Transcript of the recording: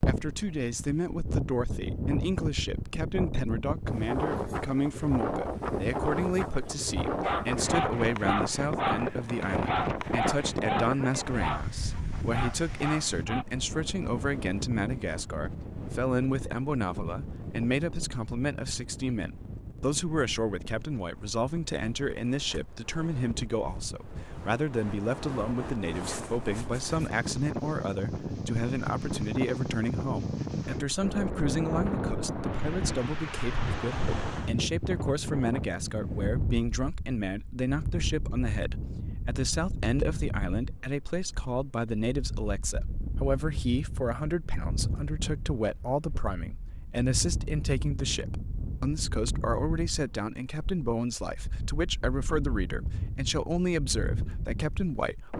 After 2 days, they met with the Dorothy, an English ship, Captain Penraddock, commander, coming from Mocha. They accordingly put to sea, and stood away round the south end of the island, and touched at Don Mascarenhas, where he took in a surgeon, and stretching over again to Madagascar, fell in with Ambonavoula, and made up his complement of 60 men. Those who were ashore with Captain White, resolving to enter in this ship, determined him to go also, rather than be left alone with the natives, hoping, by some accident or other, to have an opportunity of returning home. After some time cruising along the coast, the pirates doubled the Cape of Good Hope, and shaped their course for Madagascar, where, being drunk and mad, they knocked their ship on the head, at the south end of the island, at a place called by the natives Alexa. However, he, for 100 pounds, undertook to wet all the priming, and assist in taking the ship. On this coast are already set down in Captain Bowen's life, to which I refer the reader, and shall only observe that Captain White,